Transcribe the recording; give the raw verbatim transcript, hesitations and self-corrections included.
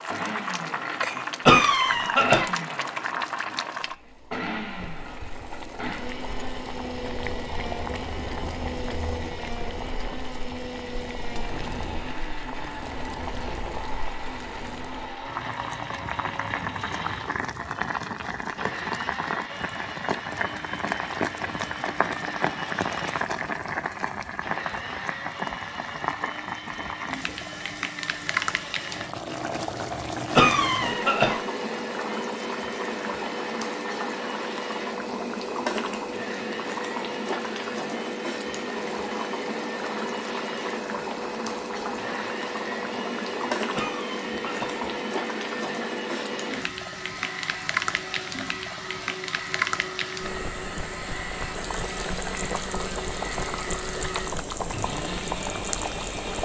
(no speech)